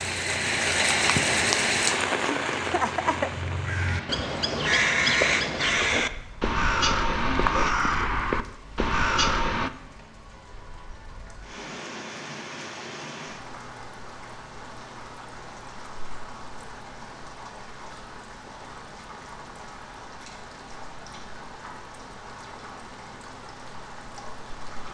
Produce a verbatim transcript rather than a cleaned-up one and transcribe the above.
(no speech)